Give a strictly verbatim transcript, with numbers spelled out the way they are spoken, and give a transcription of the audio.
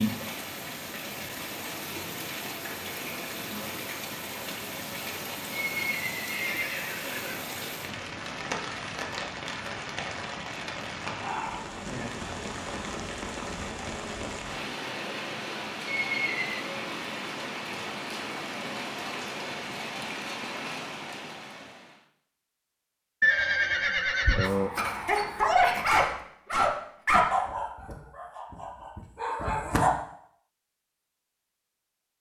(no speech)